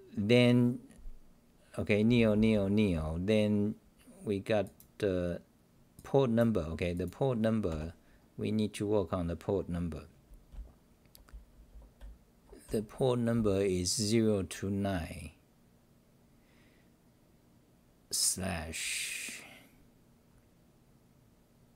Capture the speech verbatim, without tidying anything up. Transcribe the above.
then okay, neo neo neo. Then we got the port number. Okay, the port number. We need to work on the port number. The port number is zero two nine slash